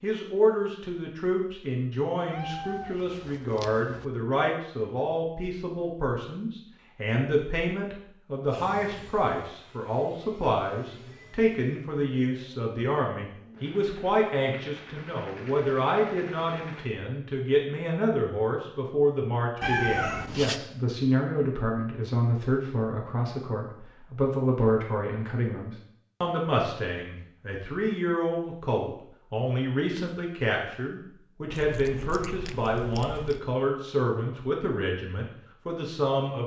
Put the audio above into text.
His orders to the troops enjoined scrupulous regard for the rights of all peaceable persons, and the payment of the highest price for all supplies taken for the use of the army. He was quite anxious to know whether I did not intend to get me another horse before the march began. Yes, the scenario department is on the 3rd floor across the court, above the laboratory and cutting rooms. On the Mustang, a 3-year-old colt, only recently captured, which had been purchased by one of the colored servants with the regiment for the sum of